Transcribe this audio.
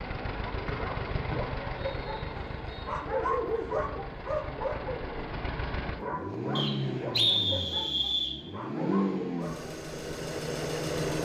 (no speech)